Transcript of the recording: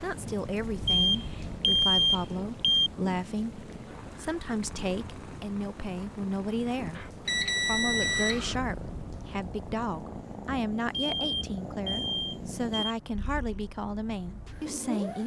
"Not steal everything," replied Pablo, laughing. "Sometimes take and no pay when nobody there." Farmer looked very sharp. "Have big dog. I am not yet 18, Clara, so that I can hardly be called a man." "You saying